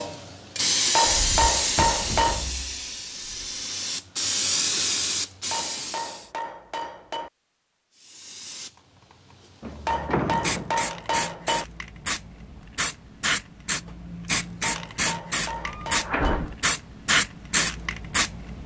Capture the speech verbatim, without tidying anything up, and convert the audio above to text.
(no speech)